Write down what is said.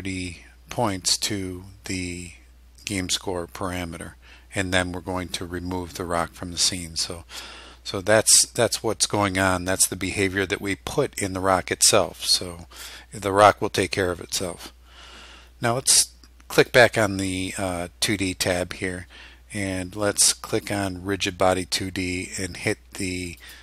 points to the game score parameter, and then we're going to remove the rock from the scene. So that's what's going on. That's the behavior that we put in the rock itself. So the rock will take care of itself. Now let's click back on the 2D tab here, and let's click on Rigid Body 2D and hit the